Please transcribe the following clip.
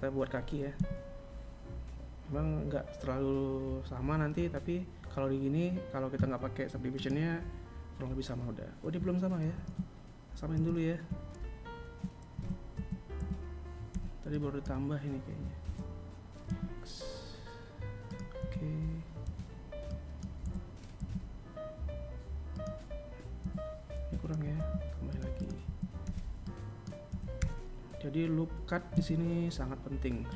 kita buat kaki ya. Memang nggak terlalu sama nanti, tapi kalau di gini kalau kita nggak pakai subdivisionnya kurang lebih sama udah. Oh dia belum sama ya, samain dulu ya. Tadi baru ditambah ini kayaknya. Oke. Ini kurang ya, tambahin lagi. Jadi loop cut di sini sangat penting.